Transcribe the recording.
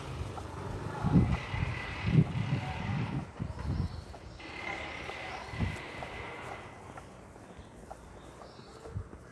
(no speech)